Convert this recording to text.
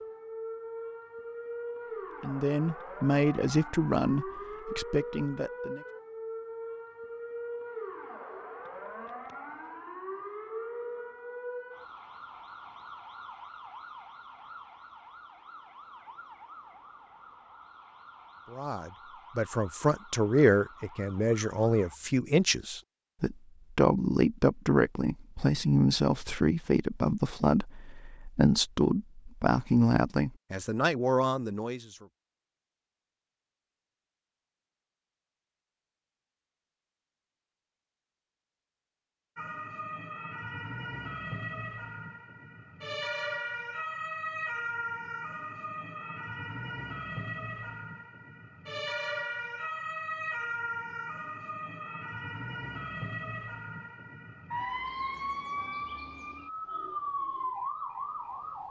and then made as if to run, expecting that the next... broad, but from front to rear, it can measure only a few inches. The dog leaped up directly, placing himself 3 feet above the flood, and stood barking loudly. As the night wore on, the noises were...